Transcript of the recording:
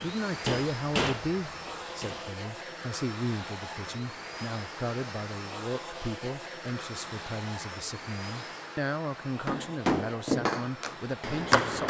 "Didn't I tell you how it would be?" said Billy, as he re-entered the kitchen, now crowded by the work-people, anxious for tidings of the sick man. "Now a concoction of meadow saffron with a pinch of salt.